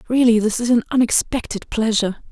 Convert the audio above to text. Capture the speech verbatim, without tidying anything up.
Really, this is an unexpected pleasure.